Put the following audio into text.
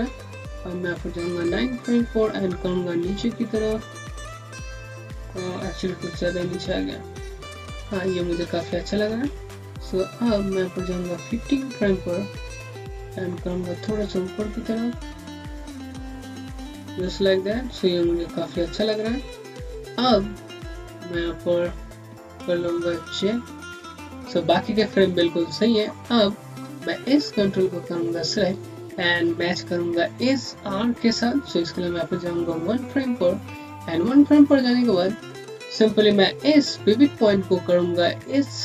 अब मैं आपको जाऊँगा 9.4 एंड करूँगा नीचे की तरफ। एक्चुअली कुछ ज़्यादा नीचे आ गया। हाँ, ये मुझे काफ़ी अच्छा लगा है। सो अब मैं ऊपर जाऊँगा 15 प्राइम पर एंड करूँगा थोड़ा सा ऊपर की तरफ, जस्ट लाइक दैट। सो ये मुझे काफ़ी अच्छा लग रहा है। अब मैं यहाँ पर कर लूँगा चेक। सो बाकी के फ्रेम बिल्कुल सही है। अब मैं इस कंट्रोल को करूँगा सेलेक्ट एंड मैच करूँगा इस आर्क के साथ। सो इसके लिए मैं यहाँ पर जाऊँगा 1 फ्रेम पर एंड 1 फ्रेम पर जाने के बाद सिंपली मैं इस पिवट पॉइंट को करूँगा इस